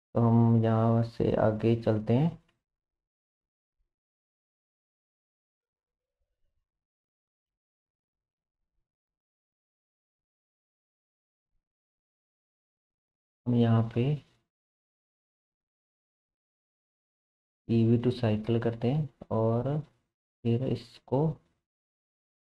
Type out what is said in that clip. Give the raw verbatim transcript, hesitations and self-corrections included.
तो हम यहाँ से आगे चलते हैं। हम यहाँ पे ईवी टू साइकिल करते हैं और फिर इसको